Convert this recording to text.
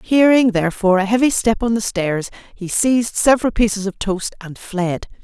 Hearing, therefore, a heavy step on the stairs, he seized several pieces of toast and fled.